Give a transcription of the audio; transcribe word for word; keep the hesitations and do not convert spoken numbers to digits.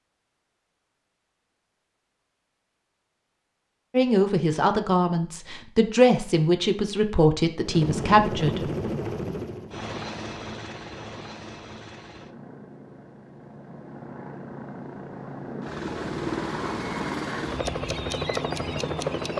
wearing over his other garments the dress in which it was reported that he was captured.